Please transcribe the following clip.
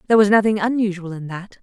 There was nothing unusual in that.